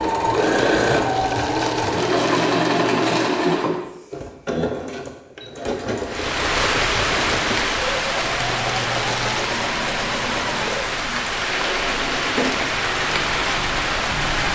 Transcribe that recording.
(no speech)